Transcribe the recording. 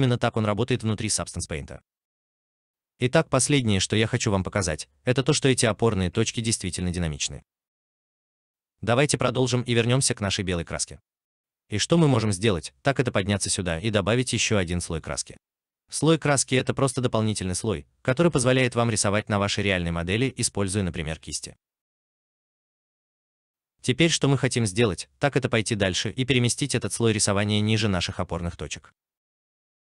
Именно так он работает внутри Substance Paint. Итак, последнее, что я хочу вам показать, это то, что эти опорные точки действительно динамичны. Давайте продолжим и вернемся к нашей белой краске. И что мы можем сделать, так это подняться сюда и добавить еще один слой краски. Слой краски — это просто дополнительный слой, который позволяет вам рисовать на вашей реальной модели, используя, например, кисти. Теперь что мы хотим сделать, так это пойти дальше и переместить этот слой рисования ниже наших опорных точек.